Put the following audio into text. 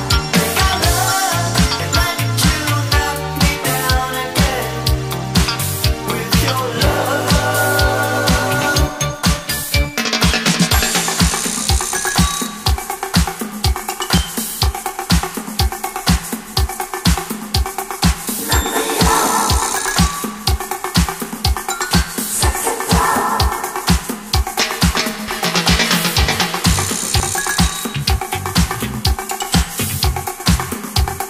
(no speech)